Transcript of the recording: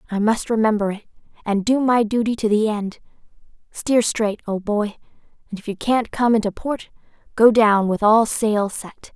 I must remember it, and do my duty to the end. Steer straight, old boy, and if you can't come into port, go down with all sail set."